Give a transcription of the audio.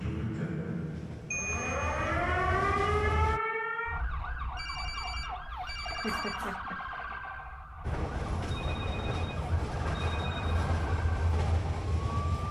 (no speech)